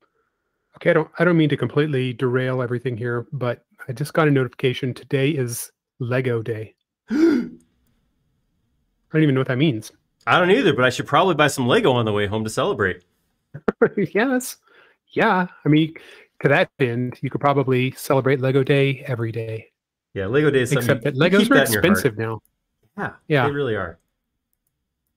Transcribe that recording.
Okay, I don't mean to completely derail everything here, but I just got a notification. Today is Lego Day. I don't even know what that means. I don't either, but I should probably buy some Lego on the way home to celebrate. Yes. Yeah. I mean, to that end, you could probably celebrate Lego Day every day. Yeah, Lego Day is something. Except that Legos are expensive now. Yeah, they really are.